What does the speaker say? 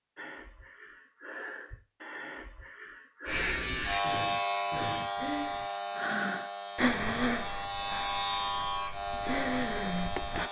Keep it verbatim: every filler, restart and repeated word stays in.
(no speech)